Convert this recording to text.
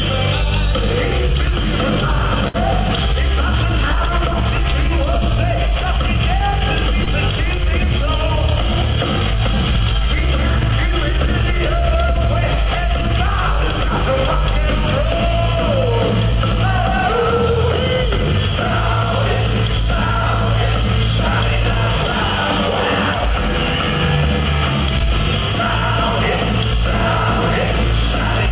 (no speech)